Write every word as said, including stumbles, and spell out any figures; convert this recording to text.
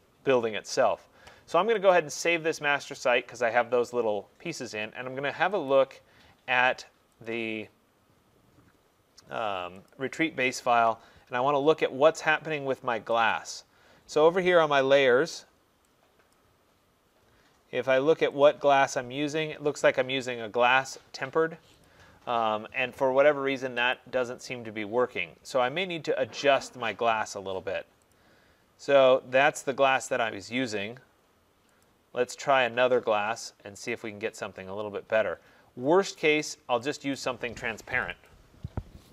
building itself. So I'm going to go ahead and save this master site because I have those little pieces in, and I'm going to have a look at the um, retreat base file, and I want to look at what's happening with my glass. So over here on my layers, if I look at what glass I'm using, it looks like I'm using a glass tempered, um, and for whatever reason that doesn't seem to be working. So I may need to adjust my glass a little bit. So that's the glass that I was using. Let's try another glass and see if we can get something a little bit better. Worst case, I'll just use something transparent.